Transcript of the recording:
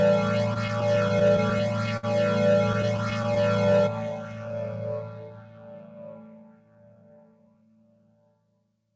(no speech)